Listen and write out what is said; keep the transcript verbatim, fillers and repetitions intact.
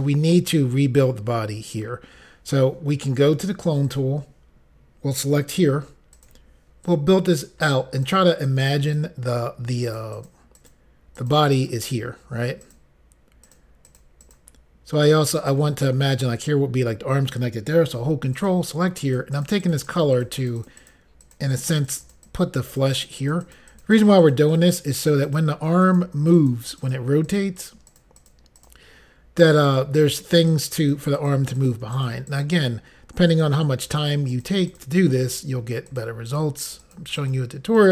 We need to rebuild the body here. So we can go to the clone tool. We'll select here. We'll build this out and try to imagine the the uh, the body is here, right? So I also I want to imagine like here would be like the arms connected there. So I'll hold Control, select here, and I'm taking this color to, in a sense, put the flesh here. The reason why we're doing this is so that when the arm moves, when it rotates, that uh, there's things to for the arm to move behind. Now again, depending on how much time you take to do this, you'll get better results. I'm showing you a tutorial.